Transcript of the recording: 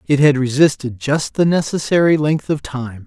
It had resisted just the necessary length of time